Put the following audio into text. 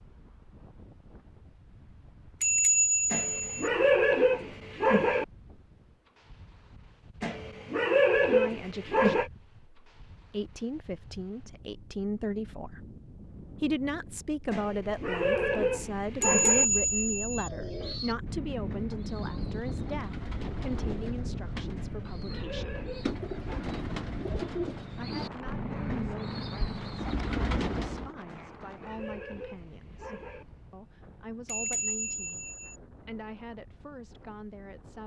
Education, 1815 to 1834. He did not speak about it at length, but said that he had written me a letter, not to be opened until after his death, containing instructions for publication. I had not only no friends, but was despised by all my companions. I was all but 19, and I had at first gone there at 7.